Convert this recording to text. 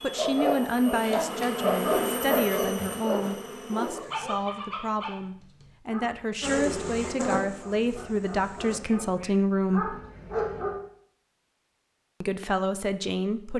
but she knew an unbiased judgment, steadier than her own, must solve the problem, and that her surest way to Garth lay through the doctor's consulting room. "Good fellow," said Jane,